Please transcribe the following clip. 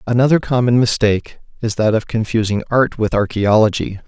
Another common mistake is that of confusing art with archaeology.